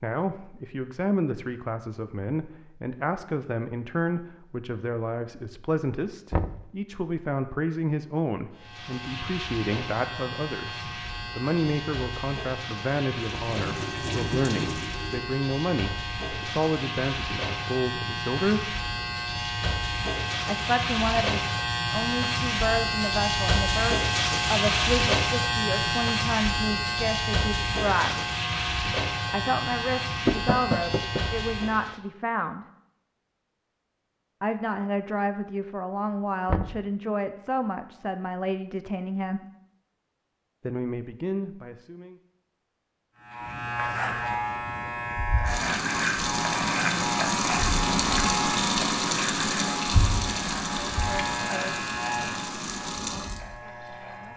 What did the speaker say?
Now, if you examine the three classes of men and ask of them in turn which of their lives is pleasantest, each will be found praising his own and depreciating that of others. The moneymaker will contrast the vanity of honor with learning. They bring no money. The solid advantages of gold and silver. I slept in one of the only 2 berths in the vessel, and the berth of a sloop of 60 or 20 tons moved scarcely to describe. I felt my wrist to the bell rope. It was not to be found. I've not had a drive with you for a long while, and should enjoy it so much, said my lady, detaining him. Then we may begin by assuming...